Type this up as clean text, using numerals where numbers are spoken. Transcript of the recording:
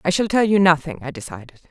I shall tell you nothing, I decided.